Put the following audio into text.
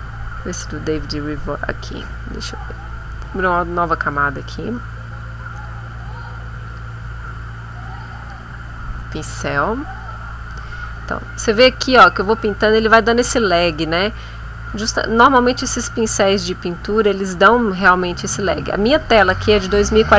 Esse do David River aqui. Deixa eu ver. Abrir uma nova camada aqui. Pincel. Então, você vê aqui, ó, que eu vou pintando, ele vai dando esse lag, né? Normalmente esses pincéis de pintura, eles dão realmente esse lag. A minha tela aqui é de 2040.